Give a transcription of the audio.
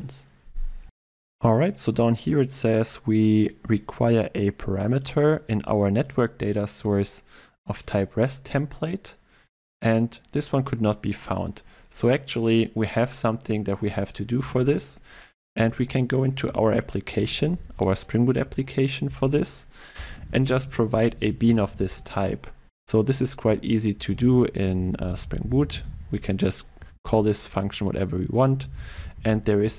All right, so down here it says we require a parameter in our network data source of type REST template, and this one could not be found. So actually we have something that we have to do for this, and we can go into our application, our Spring Boot application for this, and just provide a bean of this type. So this is quite easy to do in Spring Boot. We can just call this function whatever we want, and there is